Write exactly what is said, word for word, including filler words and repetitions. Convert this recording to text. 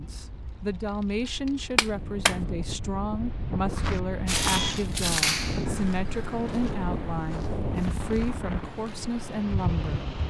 The Dalmatian should represent a strong, muscular, and active dog, symmetrical in outline, and free from coarseness and lumber.